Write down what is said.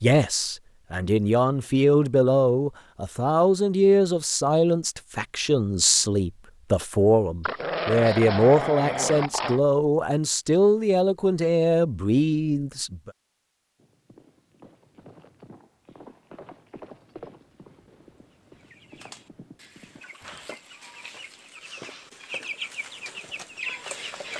Yes, and in yon field below, 1,000 years of silenced factions sleep. The Forum, where the immortal accents glow, and still the eloquent air breathes.